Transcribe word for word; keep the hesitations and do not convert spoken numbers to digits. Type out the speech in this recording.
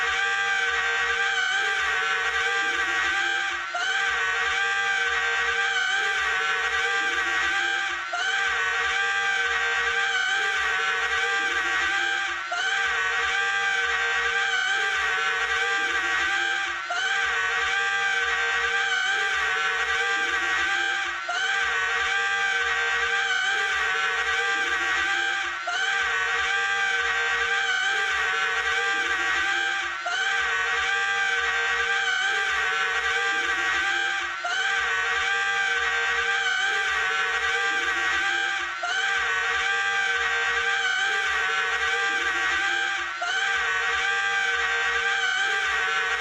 (no speech)